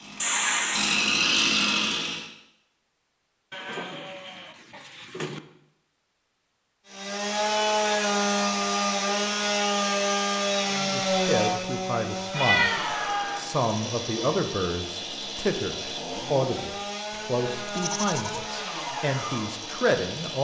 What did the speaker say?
Instead, he hides a smile. Some of the other birds titter audibly close behind us, and he's treading